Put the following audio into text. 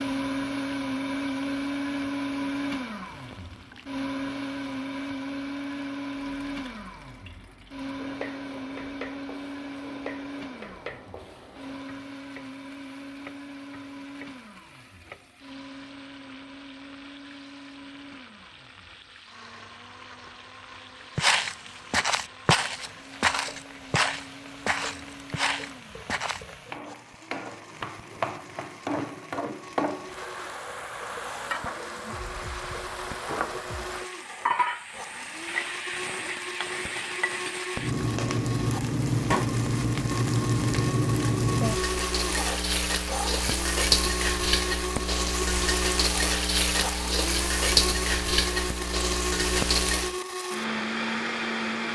(no speech)